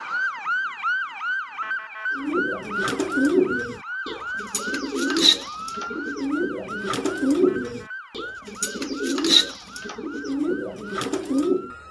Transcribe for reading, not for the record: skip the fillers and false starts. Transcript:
(no speech)